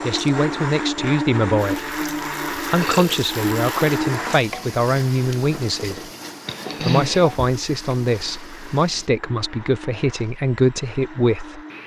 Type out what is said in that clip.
Yes, you wait till next Tuesday, my boy. Unconsciously, we are crediting fate with our own human weaknesses. For myself, I insist on this. My stick must be good for hitting and good to hit with.